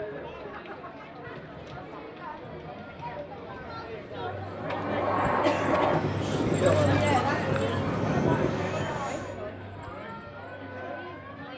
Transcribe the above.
(no speech)